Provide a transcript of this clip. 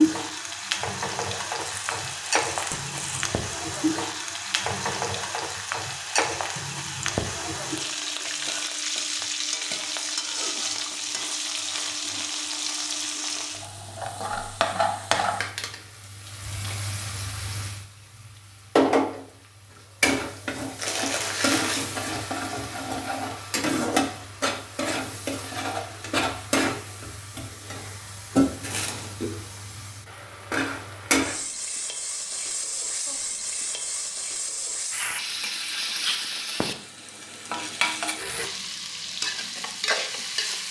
(no speech)